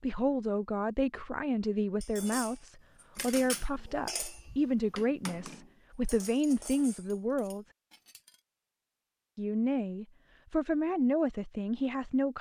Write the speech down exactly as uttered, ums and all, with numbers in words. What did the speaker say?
Behold, O God, they cry unto thee with their mouths, while they are puffed up, even to greatness, with the vain things of the world. You, nay, for if a man knoweth a thing, he hath no